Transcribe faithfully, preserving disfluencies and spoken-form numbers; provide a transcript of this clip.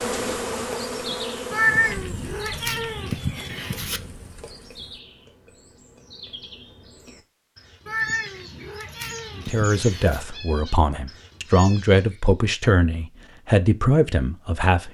Terrors of death were upon him. Strong dread of popish tyranny had deprived him of half